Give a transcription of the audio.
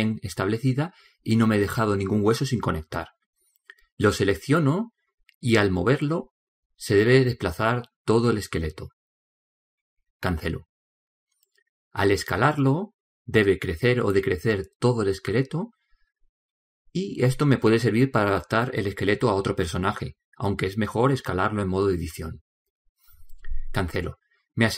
establecida y no me he dejado ningún hueso sin conectar. Lo selecciono y al moverlo se debe desplazar todo el esqueleto. Cancelo. Al escalarlo debe crecer o decrecer todo el esqueleto y esto me puede servir para adaptar el esqueleto a otro personaje, aunque es mejor escalarlo en modo edición. Cancelo. Me